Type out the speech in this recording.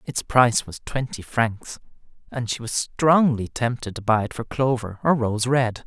Its price was 20 francs, and she was strongly tempted to buy it for Clover or Rose Red.